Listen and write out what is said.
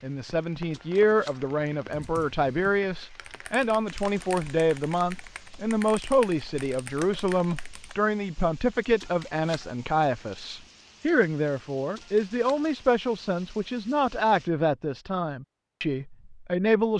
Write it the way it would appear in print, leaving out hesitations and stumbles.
in the 17th year of the reign of Emperor Tiberius, and on the 24th day of the month, in the most holy city of Jerusalem, during the pontificate of Annas and Caiaphas. Hearing, therefore, is the only special sense which is not active at this time. A naval